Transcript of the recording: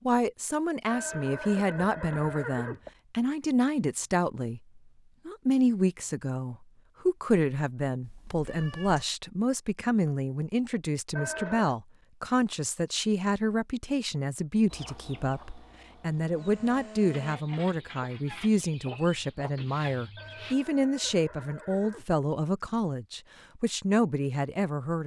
Why, someone asked me if he had not been over them, and I denied it stoutly. Not many weeks ago. Who could it have been? And blushed most becomingly when introduced to Mr. Bell, conscious that she had her reputation as a beauty to keep up, and that it would not do to have a Mordecai refusing to worship and admire, even in the shape of an old fellow of a college, which nobody had ever heard